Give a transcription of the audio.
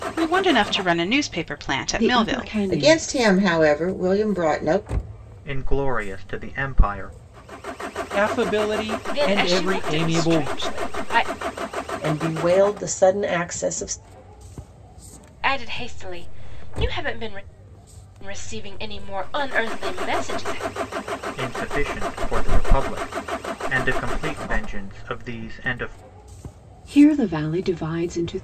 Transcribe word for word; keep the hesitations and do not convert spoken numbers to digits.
We weren't enough to run a newspaper plant at the Millville. Against him, however, William brought no inglorious to the empire. Affability and every amiable I... and bewailed the sudden access of... Added hastily, you haven't been re receiving any more unearthly messages. Insufficient for the Republic, and a complete vengeance of these and of... Here the valley divides into